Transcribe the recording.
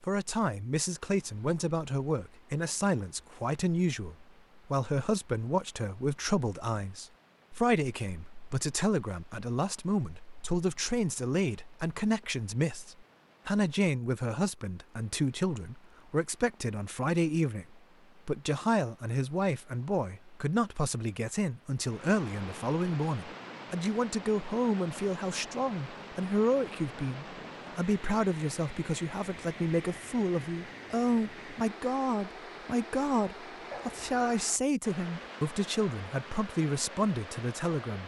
For a time, Mrs. Clayton went about her work in a silence quite unusual, while her husband watched her with troubled eyes. Friday came, but a telegram at the last moment told of trains delayed and connections missed. Hannah Jane, with her husband and 2 children, were expected on Friday evening, but Jehiel and his wife and boy could not possibly get in until early on the following morning. "And you want to go home and feel how strong and heroic you've been, and be proud of yourself because you haven't let me make a fool of you. Oh, my God, what shall I say to him?" Both the children had promptly responded to the telegram